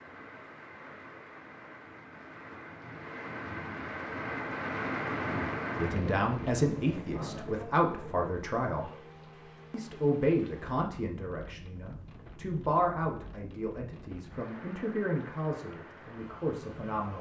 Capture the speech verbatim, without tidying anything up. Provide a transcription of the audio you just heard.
Written down as an atheist without farther trial. Priest obeyed the Kantian direction to bar out ideal entities from interfering causally in the course of phenomenal